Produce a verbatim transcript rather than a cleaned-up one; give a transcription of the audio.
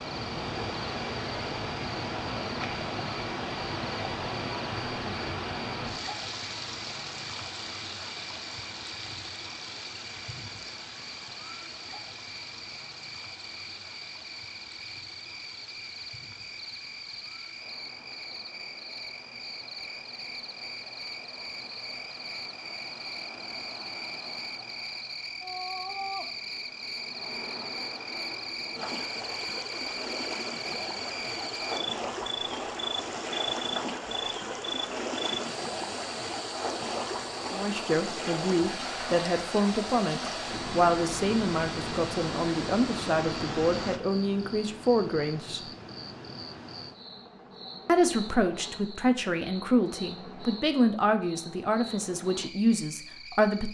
Moisture reduced that had formed upon it, while the same amount of cotton on the underside of the board had only increased four grains. That is reproached with treachery and cruelty, but Bigland argues that the artifices which it uses are the